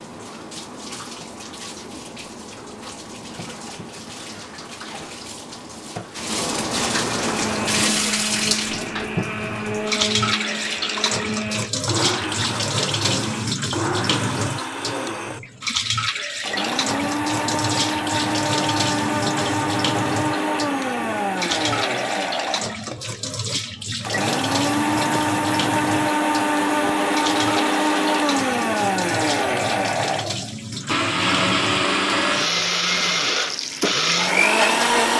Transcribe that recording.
(no speech)